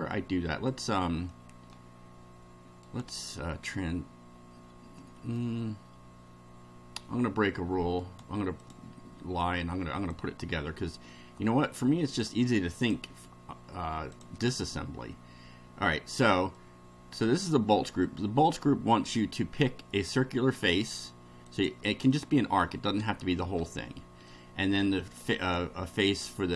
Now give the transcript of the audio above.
I do that, let's I'm gonna break a rule. I'm gonna lie, and I'm gonna put it together, because you know what? For me, it's just easy to think disassembly. All right, so this is a bolts group. The bolts group wants you to pick a circular face. So it can just be an arc. It doesn't have to be the whole thing. And then a face for